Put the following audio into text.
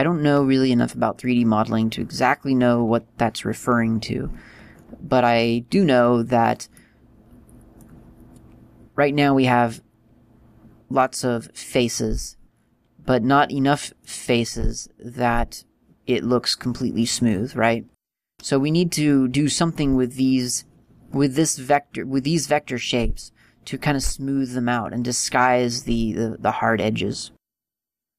I don't know really enough about 3D modeling to exactly know what that's referring to, but I do know that right now we have lots of faces, but not enough faces that it looks completely smooth, right? So we need to do something with these vector shapes to kind of smooth them out and disguise the hard edges.